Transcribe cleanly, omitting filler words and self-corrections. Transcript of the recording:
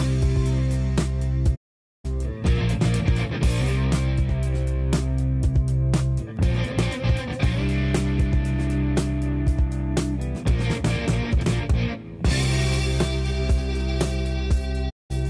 (no speech)